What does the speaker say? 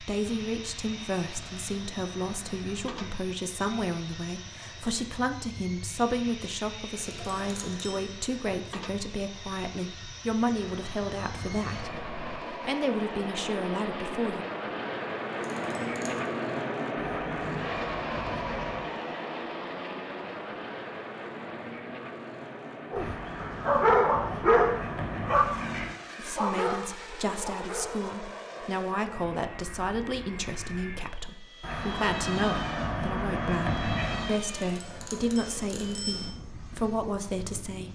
Daisy reached him first and seemed to have lost her usual composure somewhere on the way, for she clung to him, sobbing with the shock of a surprise and joy too great for her to bear quietly. "Your money would have held out for that, and there would have been a surer ladder before you." Some maidens just out of school. Now I call that decidedly interesting and capital. I'm glad to know it, but I won't blab. Rest her. He did not say anything, for what was there to say?